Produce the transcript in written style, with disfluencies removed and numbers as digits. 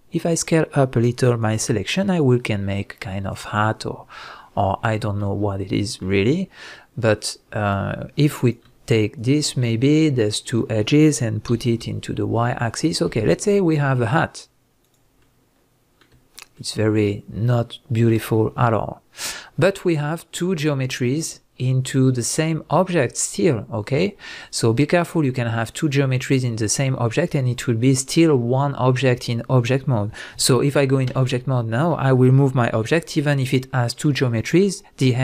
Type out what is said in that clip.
If I scale up a little my selection, I can make a kind of hat or I don't know what it is really. But if we take this, maybe there's 2 edges and put it into the y-axis. Okay, let's say we have a hat. It's very not beautiful at all. But we have 2 geometries into the same object still, okay? So be careful, you can have 2 geometries in the same object and it will be still one object in object mode. So if I go in object mode now, I will move my object even if it has 2 geometries, the